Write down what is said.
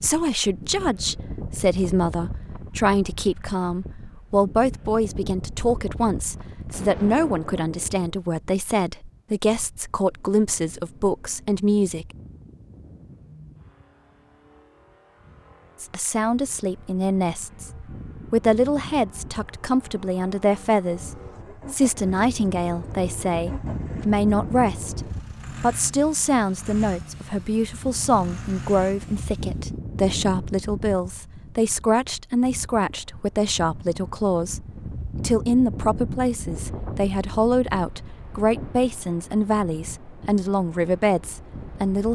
"So I should judge," said his mother, trying to keep calm, while both boys began to talk at once so that no one could understand a word they said. The guests caught glimpses of books and music, sound asleep in their nests, with their little heads tucked comfortably under their feathers. Sister Nightingale, they say, may not rest, but still sounds the notes of her beautiful song in grove and thicket. Their sharp little bills, they scratched and they scratched with their sharp little claws, till in the proper places they had hollowed out great basins and valleys and long river beds and little